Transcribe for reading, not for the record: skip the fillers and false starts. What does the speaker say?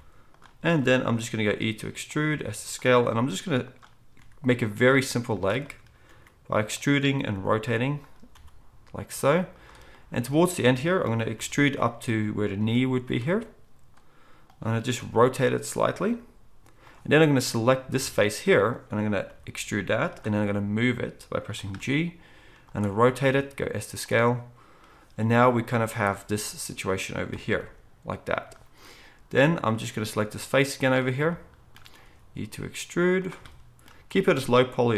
And then I'm just going to go E to extrude, S to scale, and I'm just going to make a very simple leg by extruding and rotating like so. And towards the end here, I'm going to extrude up to where the knee would be here. I'm going to just rotate it slightly. And then I'm going to select this face here, and I'm going to extrude that, and then I'm going to move it by pressing G. I'm going to rotate it, go S to scale. And now we kind of have this situation over here, like that. Then I'm just going to select this face again over here. E to extrude. Keep it as low poly